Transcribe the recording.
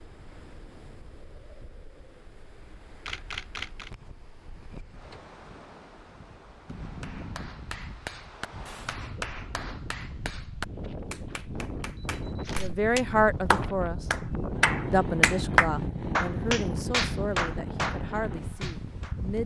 In the very heart of the forest, wrapped up in a dishcloth, and hurting so sorely that he could hardly see, amid